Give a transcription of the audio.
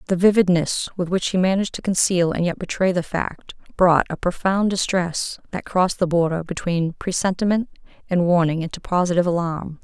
The vividness with which he managed to conceal and yet betray the fact brought a profound distress that crossed the border between presentiment and warning into positive alarm.